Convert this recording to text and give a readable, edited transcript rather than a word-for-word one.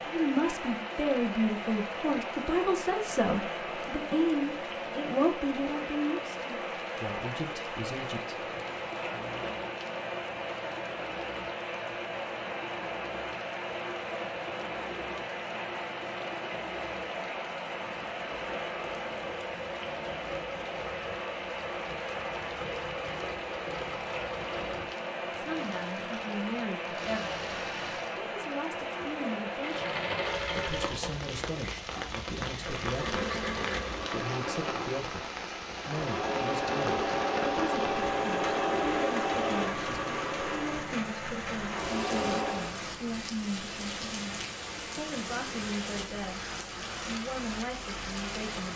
You must be very beautiful, of course. The Bible says so. But Aim, it won't be what I've been used to. Well, Egypt is Egypt.